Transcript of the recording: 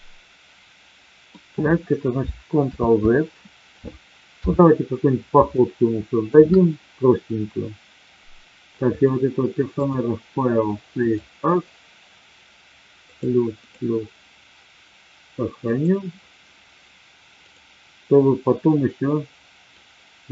Так, это значит Ctrl-Z. Вот давайте какую-нибудь походку ему создадим, простенькую. Так, и вот это вот персонажа файл Save As. Плюс. Сохранил. Чтобы потом еще